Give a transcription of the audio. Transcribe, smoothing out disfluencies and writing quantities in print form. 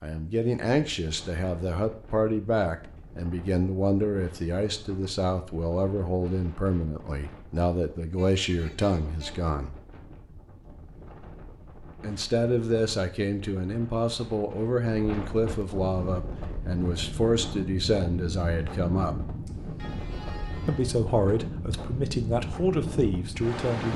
I am getting anxious to have the hut party back and begin to wonder if the ice to the south will ever hold in permanently now that the glacier tongue is gone. Instead of this, I came to an impossible overhanging cliff of lava and was forced to descend as I had come up. Don't be so horrid as permitting that horde of thieves to return to